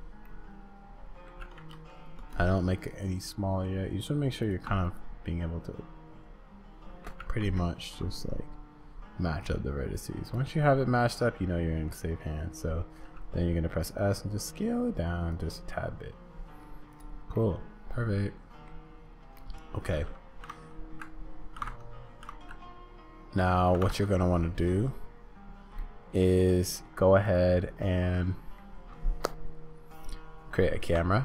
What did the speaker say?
I don't make it any smaller yet. You just want to make sure you're kind of being able to pretty much just like match up the vertices. Once you have it matched up, you know you're in safe hands. So then you're going to press S and just scale it down just a tad bit. Cool. Perfect. Okay. Now what you're going to want to do is go ahead and create a camera.